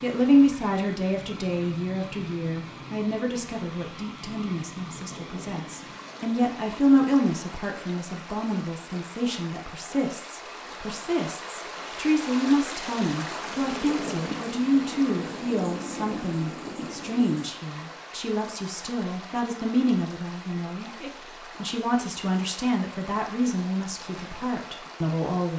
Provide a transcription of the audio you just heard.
Yet living beside her day after day, year after year, I had never discovered what deep tenderness my sister possessed. And yet I feel no illness apart from this abominable sensation that persists. Teresa, you must tell me. Do I fancy it, or do you too feel something strange here? She loves you still. That is the meaning of it all, you know. And she wants us to understand that for that reason we must keep apart. Always.